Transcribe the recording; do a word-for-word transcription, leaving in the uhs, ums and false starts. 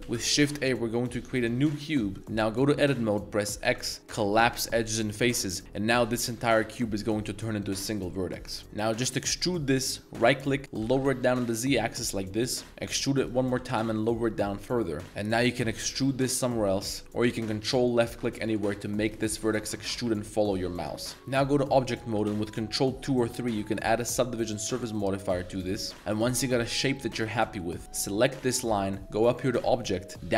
With Shift A, we're going to create a new cube. Now go to edit mode, press X, collapse edges and faces, and now this entire cube is going to turn into a single vertex. Now just extrude this, right click, lower it down on the Z axis like this, extrude it one more time and lower it down further. And now you can extrude this somewhere else, or you can control left click anywhere to make this vertex extrude and follow your mouse. Now go to object mode, and with control two or three you can add a subdivision surface modifier to this. And once you got a shape that you're happy with, select this line, go up here to object,